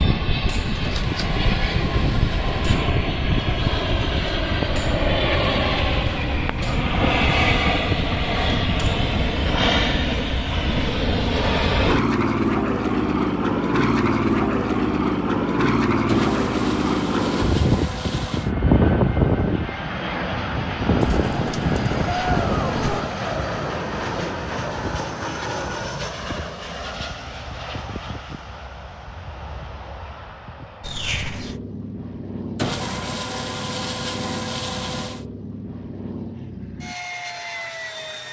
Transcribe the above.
(no speech)